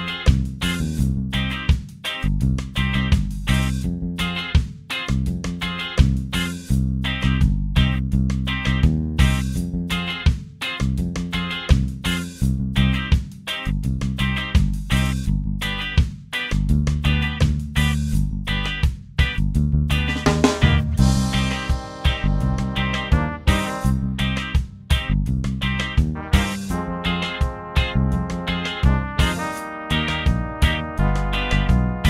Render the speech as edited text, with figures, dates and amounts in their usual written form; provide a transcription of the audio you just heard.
(no speech)